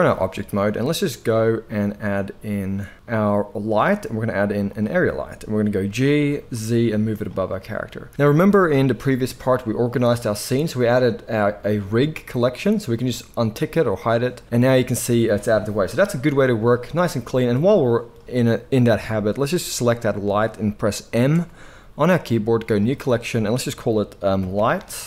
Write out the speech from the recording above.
in our object mode, and let's just go and add in our light, and we're going to add in an area light, and we're going to go G, Z, and move it above our character. Now remember, in the previous part we organized our scene, so we added a rig collection, so we can just untick it or hide it, and now you can see it's out of the way. So that's a good way to work, nice and clean. And while we're in that habit, let's just select that light and press M on our keyboard, go new collection, and let's just call it light.